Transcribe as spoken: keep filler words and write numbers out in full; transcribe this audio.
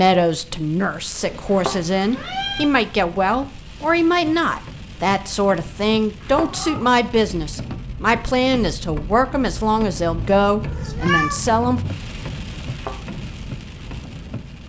meadows to nurse sick horses in. He might get well, or he might not. That sort of thing don't suit my business. My plan is to work 'em as long as they'll go, and then sell 'em.